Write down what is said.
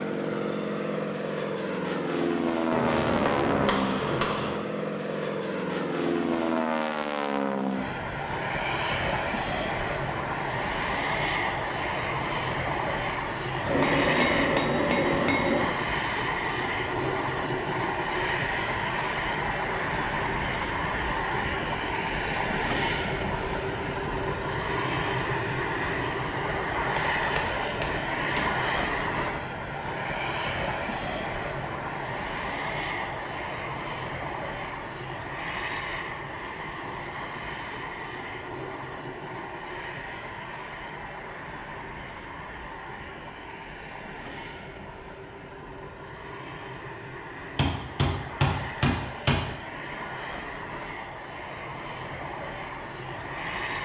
(no speech)